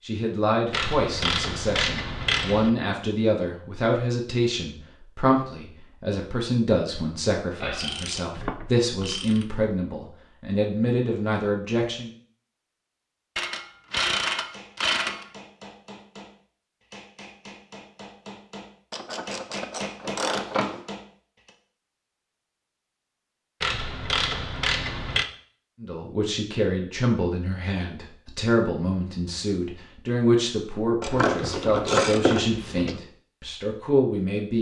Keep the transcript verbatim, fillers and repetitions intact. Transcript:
She had lied twice in succession, one after the other, without hesitation, promptly, as a person does when sacrificing herself. This was impregnable, and admitted of neither objection. Which she carried trembled in her hand. A terrible moment ensued, during which the poor portress felt as though she should faint. Or cool we may be,